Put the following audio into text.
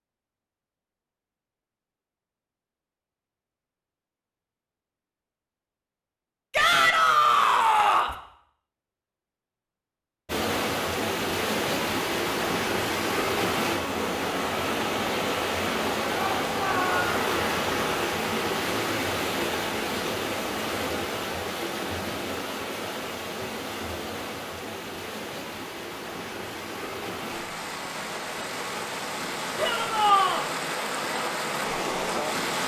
(no speech)